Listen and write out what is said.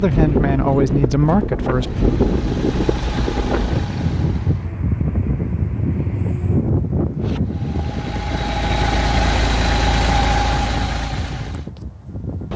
On the other hand, man always needs a market for his...